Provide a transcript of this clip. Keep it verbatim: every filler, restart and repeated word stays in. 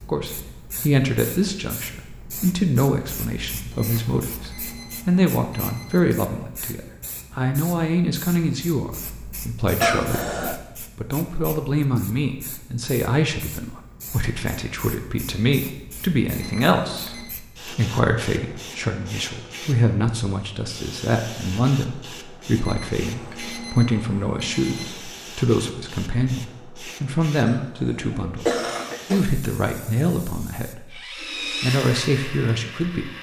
Of course, he entered at this juncture into no explanation of his motives, and they walked on very lovingly together. "I know I ain't as cunning as you are," replied Charlotte, "but don't put all the blame on me and say I should have been one. What advantage would it be to me to be anything else?" inquired Fagin, shrugging his shoulders. "We have not so much dust as that in London," replied Fagin, pointing from Noah's shoes to those of his companion, and from them to the two bundles. "You've hit the right nail upon the head, and are as safe here as you could be.